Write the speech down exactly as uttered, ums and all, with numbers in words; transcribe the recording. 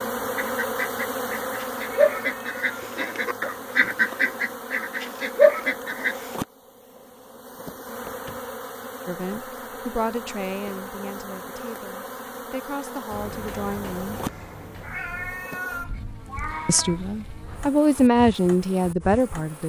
servant, who brought a tray and began to lay the table. They crossed the hall to the drawing room. Mister I've always imagined he had the better part of it.